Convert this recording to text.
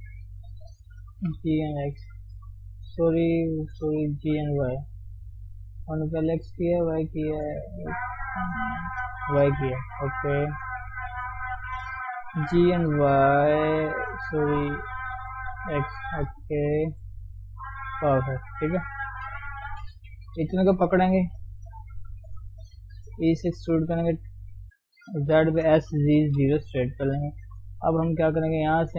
G and X, sorry G and Y, और पहले X किया Y किया Y किया, okay G and Y, sorry X, okay perfect, ठीक है। इतने को पकड़ेंगे, E से एक्सट्रूड करेंगे, Z पे S 0 स्ट्रेट कर लेंगे। अब हम क्या करेंगे, यहाँ से